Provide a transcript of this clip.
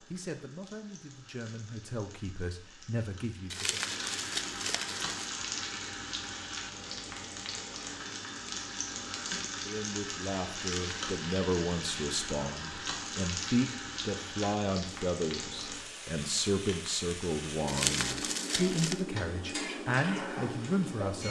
He said that not only did the German hotel keepers never give you in with laughter that never once respond, and feet that fly on feathers, and serpent-circled wand. Get into the carriage, and making room for ourselves.